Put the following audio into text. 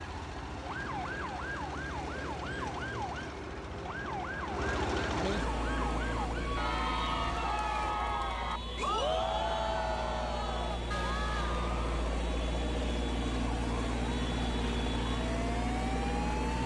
(no speech)